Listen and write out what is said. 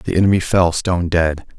The enemy fell stone dead.